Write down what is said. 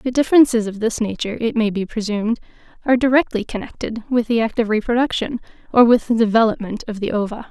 The differences of this nature, it may be presumed, are directly connected with the act of reproduction, or with the development of the ova.